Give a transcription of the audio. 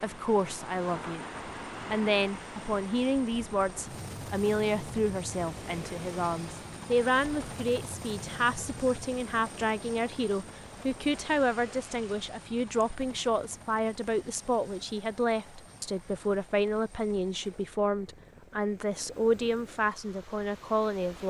Of course I love you. And then, upon hearing these words, Amelia threw herself into his arms. They ran with great speed, half supporting and half dragging our hero, who could however distinguish a few dropping shots fired about the spot which he had left, before a final opinion should be formed, and this odium fastened upon our colony of